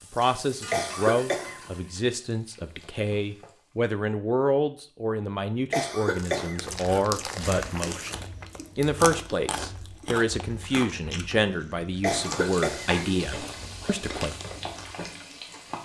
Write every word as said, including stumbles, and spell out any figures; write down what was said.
processes of growth, of existence, of decay, whether in worlds or in the minutest organisms, are but motion. In the first place, there is a confusion engendered by the use of the word idea. First acquaintance.